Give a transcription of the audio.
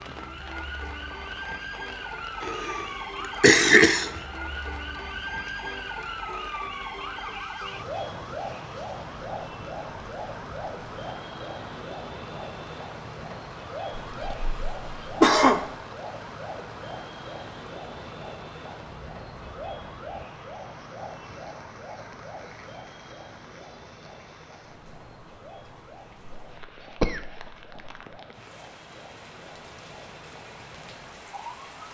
(no speech)